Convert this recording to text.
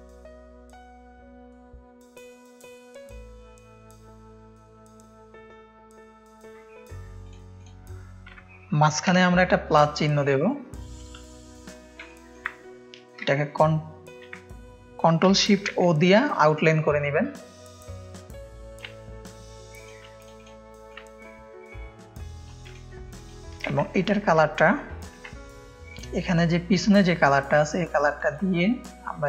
মাঝখানে আমরা একটা প্লাস চিহ্ন দেব, এটাকে কন্ট্রোল শিফট ও দিয়ে আউটলাইন করে নেবেন। এবং এটার কালারটা এখানে যে পিছনে যে কালারটা আছে এই কালারটা দিয়ে আমরা